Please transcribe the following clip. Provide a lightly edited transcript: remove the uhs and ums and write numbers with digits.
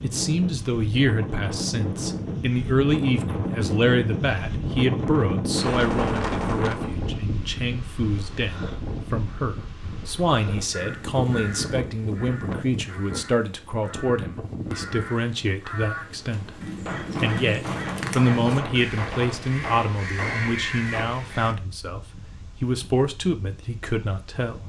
It seemed as though a year had passed since, in the early evening, as Larry the Bat, he had burrowed so ironically for refuge in Chang Fu's den from her. "Swine," he said, calmly inspecting the whimper creature who had started to crawl toward him. To differentiate to that extent. And yet, from the moment he had been placed in the automobile in which he now found himself, he was forced to admit that he could not tell.